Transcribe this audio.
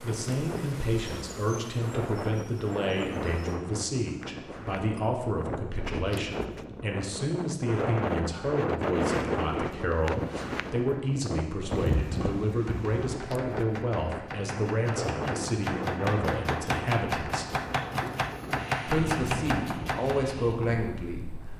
The same impatience urged him to prevent the delay and danger of a siege by the offer of a capitulation, and as soon as the Athenians heard the voice of the Gothic herald, they were easily persuaded to deliver the greatest part of their wealth as the ransom of the city of Minerva and its inhabitants. Prince Lassite always spoke languidly,